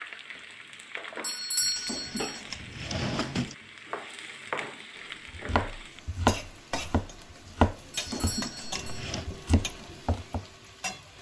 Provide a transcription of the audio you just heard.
(no speech)